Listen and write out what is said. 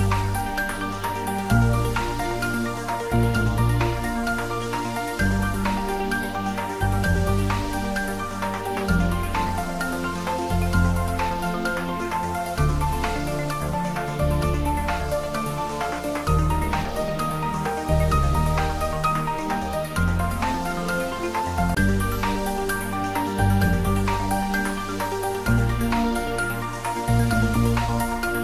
(no speech)